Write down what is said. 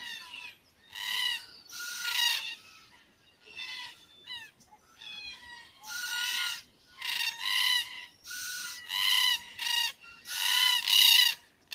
(no speech)